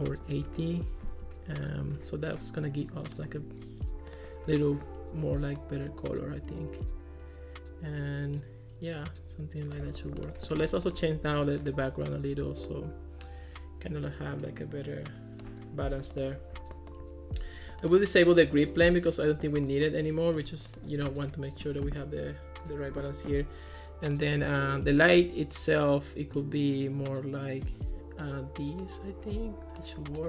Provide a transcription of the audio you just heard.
or 80. So that's gonna give us like a little more like better color, I think. And yeah, something like that should work. So let's also change now the background a little, so kind of have like a better balance there. I will disable the grid plane because I don't think we need it anymore. We just, you know, want to make sure that we have the right balance here. And then the light itself, it could be more like this, I think. That should work.